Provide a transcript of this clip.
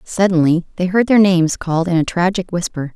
Suddenly, they heard their names called in a tragic whisper.